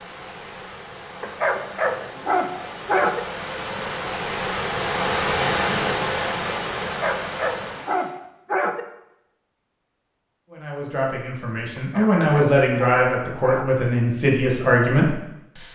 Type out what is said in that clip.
When I was dropping information, or when I was letting drive at the court with an insidious argument,